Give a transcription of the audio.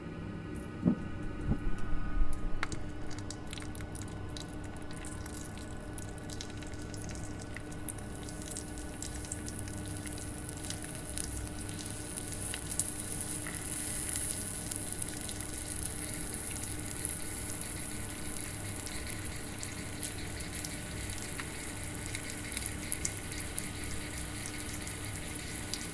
(no speech)